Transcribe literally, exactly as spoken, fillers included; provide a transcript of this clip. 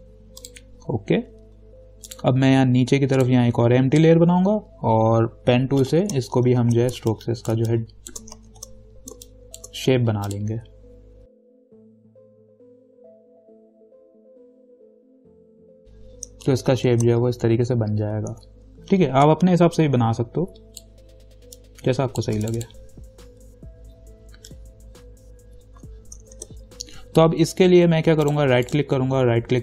Okay okay. अब मैं यहाँ नीचे की तरफ यहाँ एक और एम्प्टी लेयर बनाऊंगा और पेन टूल से इसको भी हम जो है स्ट्रोक से इसका जो है शेप बना लेंगे। तो इसका शेप जो है वो इस तरीके से बन जाएगा। ठीक है, आप अपने हिसाब से भी बना सकते हो जैसा आपको सही लगे। तो अब इसके लिए मैं क्या करूंगा, राइट क्लिक करूंगा, राइट क्लिक